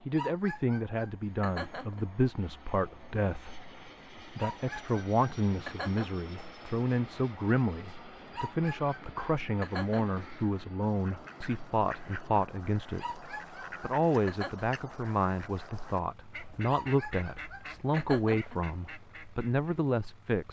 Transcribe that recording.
He did everything that had to be done of the business part of death. That extra wantonness of misery, thrown in so grimly, to finish off the crushing of a mourner who was alone. She fought and fought against it. But always at the back of her mind was the thought, not looked at, slunk away from, but nevertheless fixed,